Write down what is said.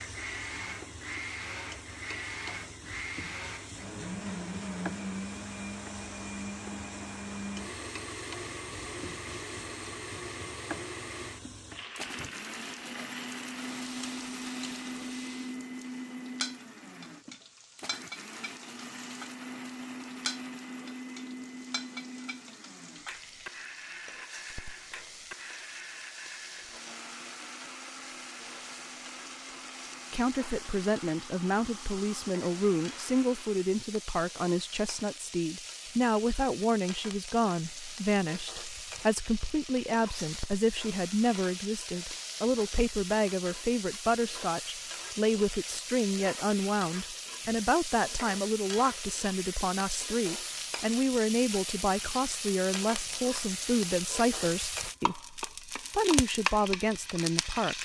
Counterfeit presentment of mounted policeman O'Roon single-footed into the park on his chestnut steed. Now, without warning, she was gone, vanished, as completely absent as if she had never existed. A little paper bag of her favorite butterscotch lay with its string yet unwound, and about that time a little luck descended upon us three, and we were enabled to buy costlier and less wholesome food than ciphers. Funny you should bob against them in the park.